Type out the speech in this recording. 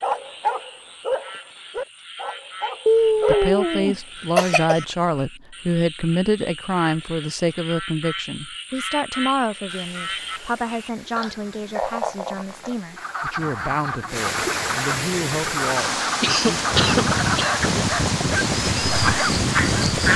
A pale-faced, large-eyed Charlotte, who had committed a crime for the sake of a conviction. We start tomorrow for Viamede. Papa has sent John to engage our passage on the steamer. But you are bound to fail, and then he will help you all.